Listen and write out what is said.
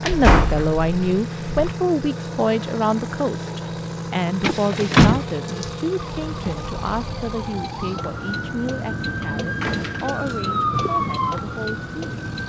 Another fellow I knew went for a week's voyage around the coast, and before they started the steward came to him to ask whether he would pay for each meal as he had it, or arrange beforehand for the whole suite.